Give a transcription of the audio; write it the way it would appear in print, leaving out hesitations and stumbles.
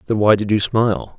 Then why did you smile?